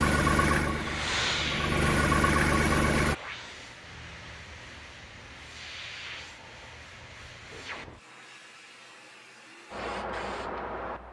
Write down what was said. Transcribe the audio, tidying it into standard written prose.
(no speech)